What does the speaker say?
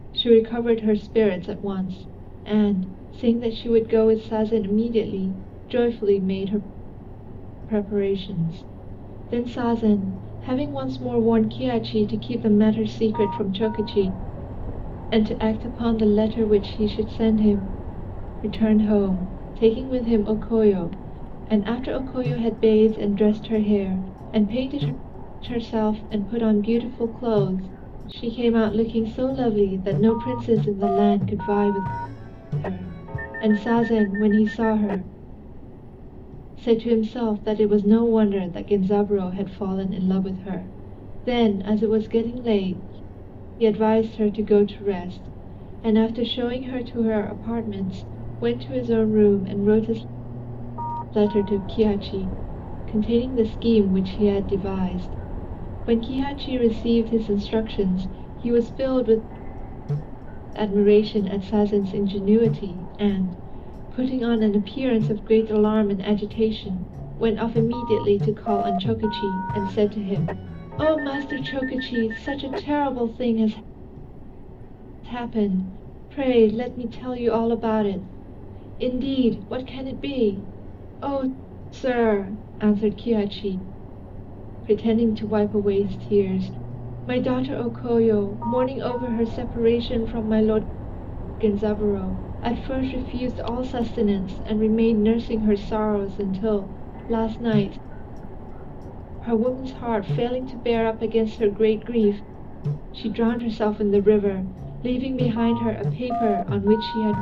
She recovered her spirits at once, and, saying that she would go with Sazen immediately, joyfully made her preparations. Then Sazen, having once more warned Kihachi to keep the matter secret from Chokichi, and to act upon the letter which he should send him, returned home, taking with him Okoyo, and after Okoyo had bathed and dressed her hair, and painted herself and put on beautiful clothes, she came out looking so lovely that no princess in the land could vie with her. And Sazen, when he saw her, said to himself that it was no wonder that Genzaburo had fallen in love with her. Then, as it was getting late, he advised her to go to rest, and after showing her to her apartments, went to his own room and wrote his letter to Kihachi, containing the scheme which he had devised. When Kihachi received his instructions, he was filled with admiration at Sazen's ingenuity, and, putting on an appearance of great alarm and agitation, went off immediately to call on Chokichi, and said to him, "Oh, Master Chokichi, such a terrible thing has happened. Pray let me tell you all about it." "Indeed, what can it be?" "Oh, sir," answered Kihachi, pretending to wipe away his tears, "my daughter Okoyo, mourning over her separation from my lord Genzaburo, at first refused all sustenance and remained nursing her sorrows until, last night, her woman's heart failing to bear up against her great grief, she drowned herself in the river, leaving behind her a paper on which she had